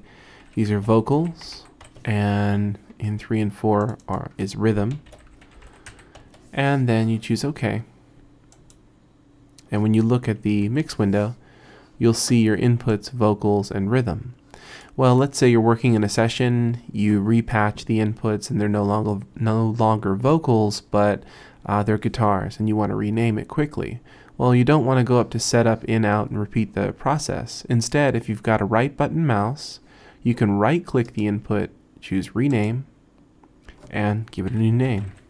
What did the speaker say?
These are vocals, and in 3 and 4 is rhythm. And then you choose OK. And when you look at the mix window, you'll see your inputs, vocals, and rhythm. Well, let's say you're working in a session, you repatch the inputs and they're no longer vocals, but they're guitars, and you want to rename it quickly. Well, you don't want to go up to setup, in, out, and repeat the process. Instead, if you've got a right button mouse, you can right click the input, choose rename, and give it a new name.